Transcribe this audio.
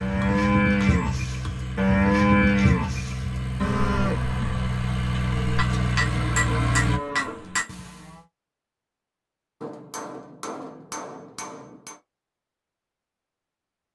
(no speech)